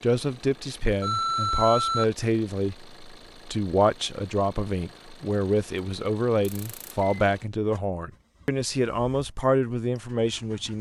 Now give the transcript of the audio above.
Joseph dipped his pen and paused meditatively to watch a drop of ink, wherewith it was overladen, fall back into the horn. He had almost parted with the information which he